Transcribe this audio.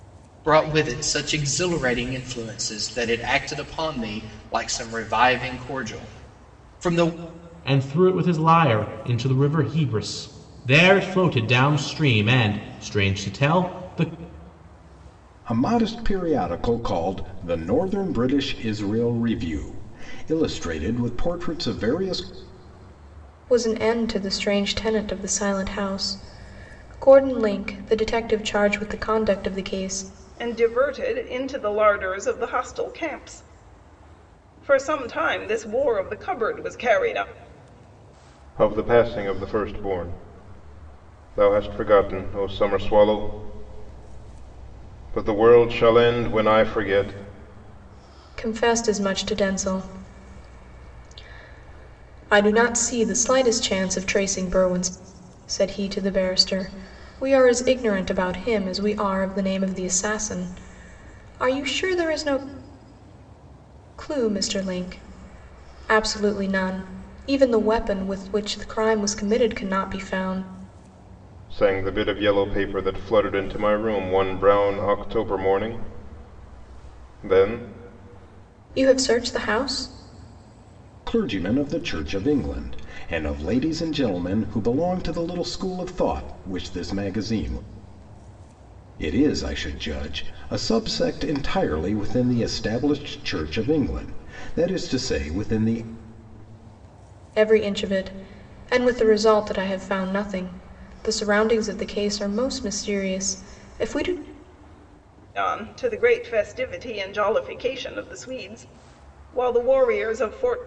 brought with it such exhilarating influences that it acted upon me like some reviving cordial. And threw it with his lyre into the river Hebrus. There it floated downstream, and, strange to tell, a modest periodical called the Northern British Israel Review, illustrated with portraits of various... was an end to the strange tenant of the silent house. Gordon Link, the detective charged with the conduct of the case, and diverted into the larders of the hostile camps. For some time this war of the cupboard was carried on. Of the passing of the firstborn, thou hast forgotten, O summer swallow. But the world shall end when I forget. Confessed as much to Denzil. I do not see the slightest chance of tracing Berwin's, said he to the barrister. We are as ignorant about him as we are of the name of the assassin. Are you sure there is no clue, Mr. Link? Absolutely none. Even the weapon with which the crime was committed cannot be found. Sang the bit of yellow paper that fluttered into my room one brown October morning. Then... You have searched the house? Clergymen of the Church of England, and of ladies and gentlemen who belong to the little school of thought which this magazine... It is, I should judge, a subsect entirely within the established Church of England, that is to say, within the... Every inch of it, and with the result that I have found nothing. The surroundings of the case are most mysterious. If we do... On to the great festivity and jollification of the Swedes, while the warriors of Fort